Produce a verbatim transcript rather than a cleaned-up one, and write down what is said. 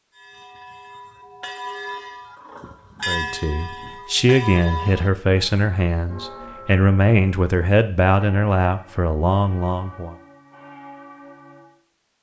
afraid to. She again hid her face in her hands and remained with her head bowed in her lap for a long, long while.